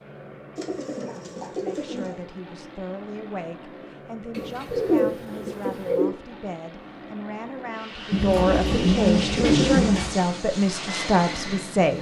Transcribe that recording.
to make sure that he was thoroughly awake, and then jumped down from his rather lofty bed and ran around to the door of the cage to assure himself that Mr. Stubbs was safe.